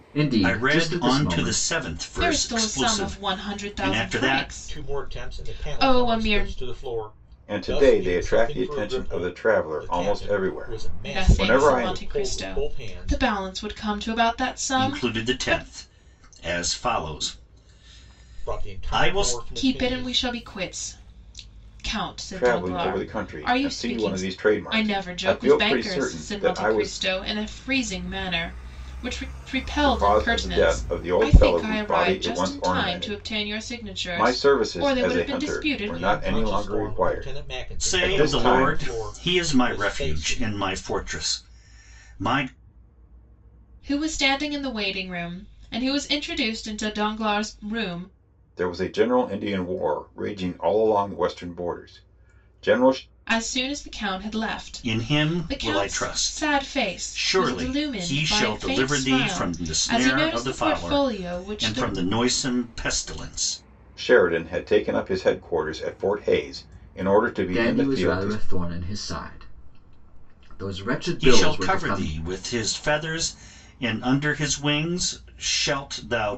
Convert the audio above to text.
Indeed. I read on to the 7th verse exclusive, and after that... 2 more attempts and the panel comes to the floor. And today they attract the attention of the traveler almost everywhere. Whenever I the balance would come to about that sum. Included the 10th, as follows. I will keep it and we shall be quits. Count, said Danglars. Over the country, are you speaking? One of these trademarks. I never joke with bankers, said Monte Cristo in a freezing manner, which repelled impertinence. I think I arrived just in time to obtain your signature, my services or they would have been disputed were not any longer required. Say of the Lord, He is my refuge and my fortress. Who was standing in the waiting room, and who was introduced into Danglars' room. There was a general Indian war raging all along the western borders. As soon as the Count had left, in him will I trust. Sad face surely he shall deliver thee from the snare of the fowler and from the noisome pestilence. Sheridan had taken up his headquarters at Fort Hays in order to be in the field. Then he was rather a thorn in his side. Those wretched bills were to come. He shall cover thee with his feathers, and under his wings shalt thou